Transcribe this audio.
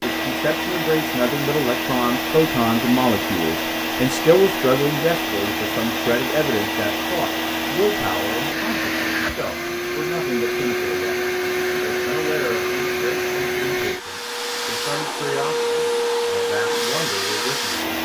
Its conception embraced nothing but electrons, photons, and molecules, and still was struggling desperately for some shred of evidence that thought, willpower, and consciousness itself were nothing but chemical events. It was unaware of any great inspiration, and some curiosity, and a vast wonder were witnessing.